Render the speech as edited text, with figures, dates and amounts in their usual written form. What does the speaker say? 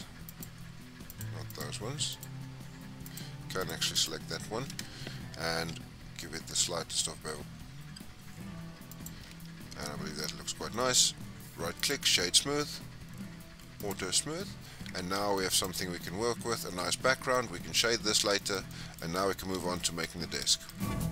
not those ones. Can actually select that one and give it the slightest of bevel. And I believe that looks quite nice. Right click, shade smooth, auto smooth, and now we have something we can work with, a nice background. We can shade this later, and now we can move on to making the desk.